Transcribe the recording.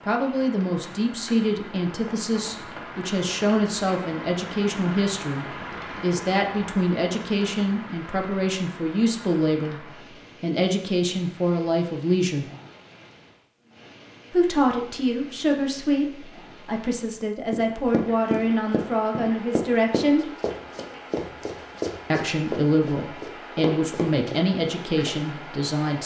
Probably the most deep-seated antithesis which has shown itself in educational history is that between education and preparation for useful labor and education for a life of leisure. Who taught it to you, Sugar Sweet? I persisted as I poured water in on the frog under his direction. Action illiberal, and which will make any education designed